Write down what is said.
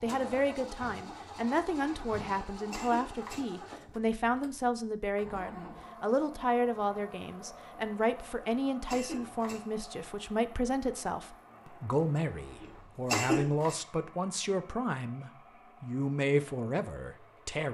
They had a very good time, and nothing untoward happened until after tea, when they found themselves in the berry garden, a little tired of all their games, and ripe for any enticing form of mischief which might present itself. Go merry, for having lost but once your prime, you may forever